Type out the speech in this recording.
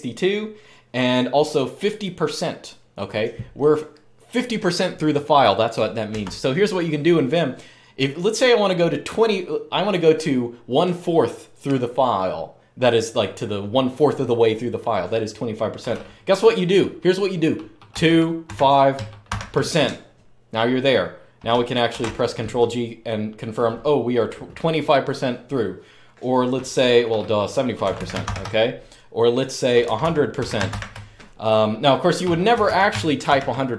62, and also 50%, okay? We're 50% through the file, that's what that means. So here's what you can do in Vim. If, let's say I want to go to 1/4 through the file. That is like to the 1/4 of the way through the file. That is 25%. Guess what you do? Here's what you do. 25%. Now you're there. Now we can actually press Ctrl-G and confirm, oh, we are 25% through. Or let's say, well, 75%, okay? Or let's say 100%. Now, of course, you would never actually type 100%